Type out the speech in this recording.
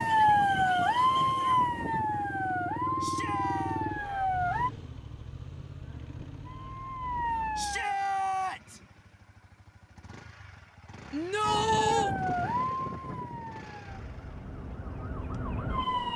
(no speech)